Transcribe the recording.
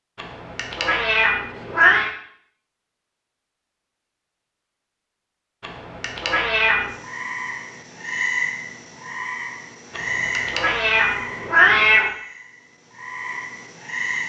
(no speech)